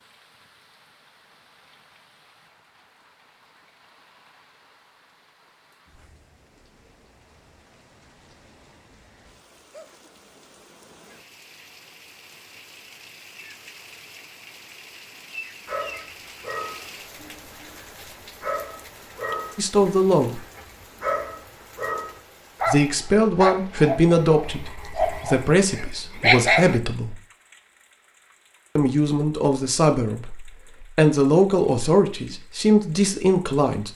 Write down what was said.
He stole the loan. The expelled one had been adopted. The precipice was habitable. Amusement of the suburb, and the local authorities seemed disinclined